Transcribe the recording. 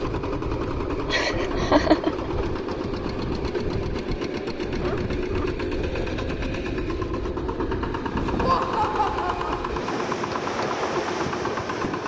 (no speech)